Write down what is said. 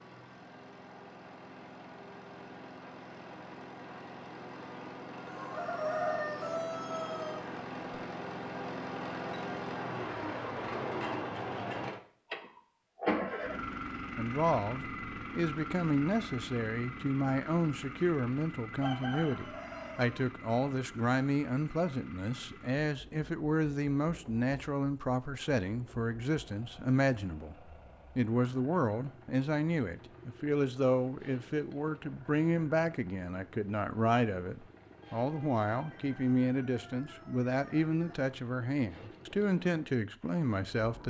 Involved is becoming necessary to my own secure mental continuity. I took all this grimy unpleasantness as if it were the most natural and proper setting for existence imaginable. It was the world as I knew it. I feel as though if it were to bring him back again, I could not write of it, all the while keeping me at a distance without even the touch of her hand. I was too intent to explain myself